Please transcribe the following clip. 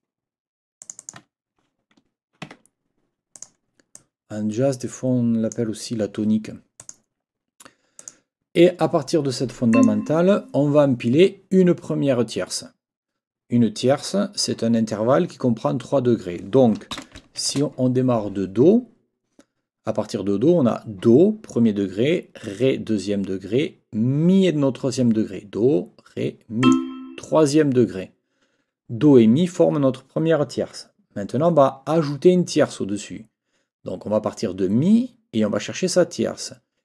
En jazz, des fois, on l'appelle aussi la tonique. Et à partir de cette fondamentale, on va empiler une première tierce. Une tierce, c'est un intervalle qui comprend 3 degrés. Donc, si on démarre de Do, à partir de Do, on a Do, premier degré, Ré, deuxième degré, Mi est notre troisième degré. Do, Ré, Mi, troisième degré. Do et Mi forment notre première tierce. Maintenant, on va ajouter une tierce au-dessus. Donc, on va partir de Mi et on va chercher sa tierce.